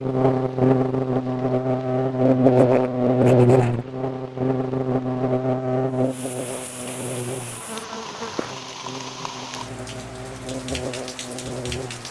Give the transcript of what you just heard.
(no speech)